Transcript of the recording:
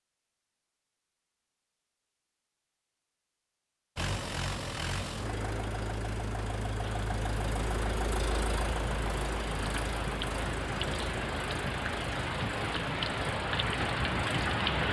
(no speech)